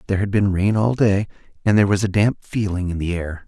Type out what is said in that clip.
There had been rain all day, and there was a damp feeling in the air.